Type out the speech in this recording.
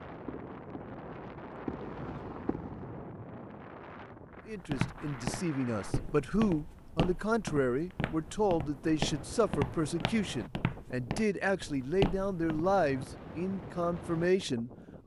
Interest in deceiving us, but who, on the contrary, were told that they should suffer persecution, and did actually lay down their lives in confirmation